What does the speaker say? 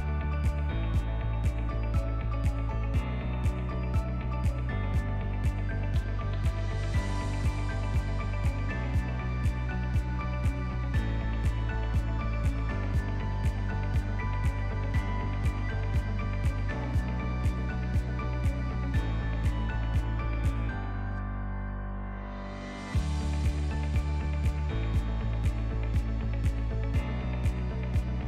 (no speech)